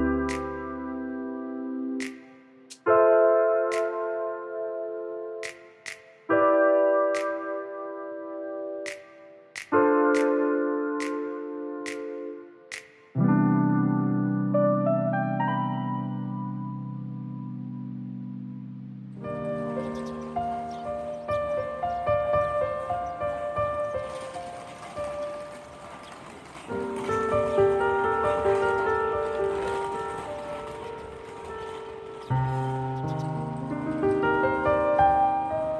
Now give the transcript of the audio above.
(no speech)